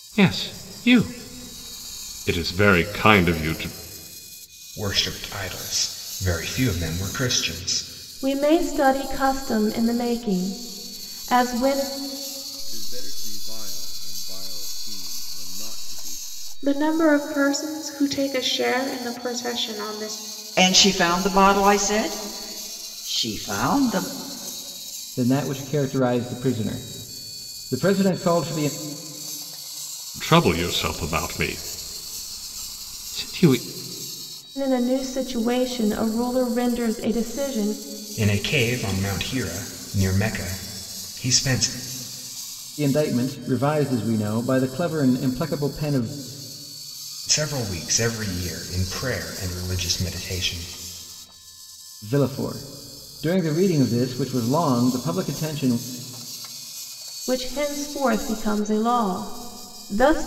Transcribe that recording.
Yes, you. It is very kind of you to... worshipped idols. Very few of them were Christians. We may study custom in the making, as when... the number of persons who take a share in the procession on this... And she found the bottle, I said? She found them. Then that which characterized the prisoner. The president called for the... Trouble yourself about me. Since you... In a new situation, a ruler renders a decision. In a cave on Mount Hira, near Mecca, he spent... The indictment, revised as we know, by the clever and implacable pen of... several weeks every year in prayer and religious meditation. Villefort. During the reading of this, which was long, the public attention... which henceforth becomes a law. Thus